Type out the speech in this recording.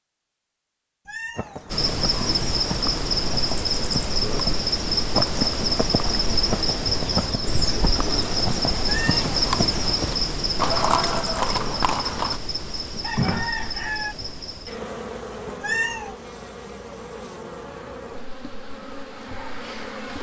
(no speech)